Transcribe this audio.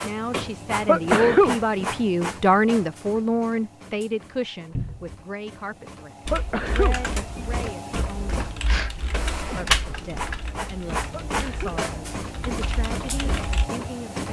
Now she sat in the old Peabody pew, darning the forlorn, faded cushion with gray carpet thread. Red as gray as her own body. Purpose of death and love and sorrow is the tragedy of thinking of